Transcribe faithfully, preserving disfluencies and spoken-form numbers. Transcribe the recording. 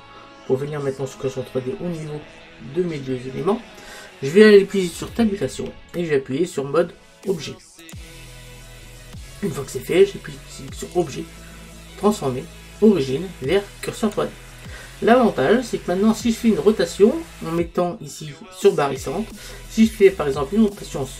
pour venir mettre mon sketch en trois D au niveau de mes deux éléments. Je vais appuyer sur tabulation et je vais appuyer sur mode objet. Une fois que c'est fait, j'appuie sur objet, transformer, origine vers curseur trois D. L'avantage, c'est que maintenant, si je fais une rotation en mettant ici sur barycentre, si je fais par exemple une rotation